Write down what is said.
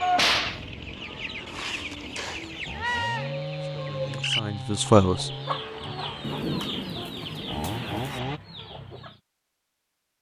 Signs dos files.